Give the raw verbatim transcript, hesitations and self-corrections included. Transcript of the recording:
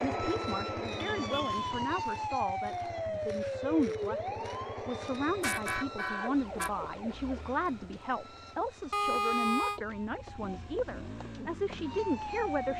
Miss Peachmarsh was very willing, for now her stall, that had been so neglected, was surrounded by people who wanted to buy, and she was glad to be helped. Elsa's children, and not very nice ones either, as if she didn't care whether